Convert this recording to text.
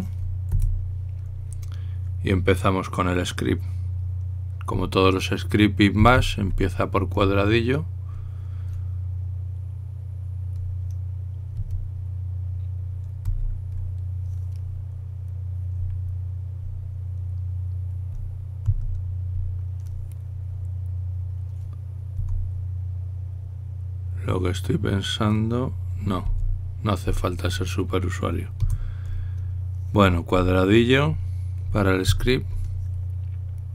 Y empezamos con el script. Como todos los scripts in bash, empieza por cuadradillo. Lo que estoy pensando, no hace falta ser superusuario. Bueno, cuadradillo para el script.